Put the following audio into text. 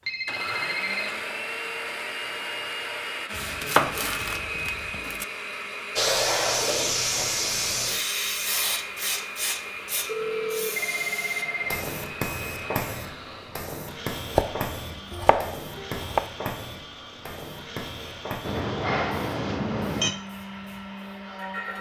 (no speech)